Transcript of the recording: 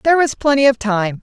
There was plenty of time.